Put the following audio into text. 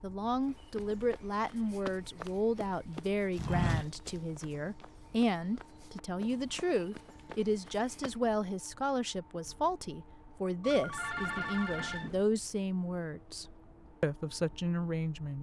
The long, deliberate Latin words rolled out very grand to his ear, and, to tell you the truth, it is just as well his scholarship was faulty, for this is the English of those same words. Of such an arrangement,